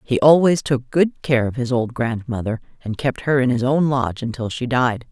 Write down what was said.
He always took good care of his old grandmother and kept her in his own lodge until she died.